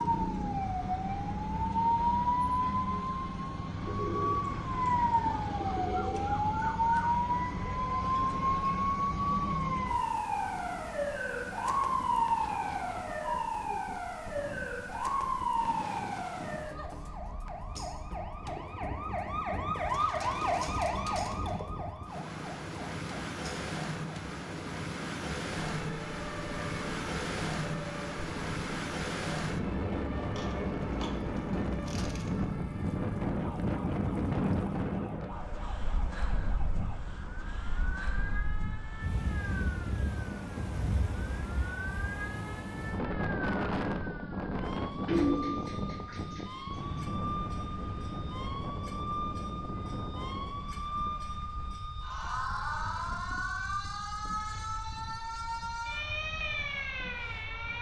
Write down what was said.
(no speech)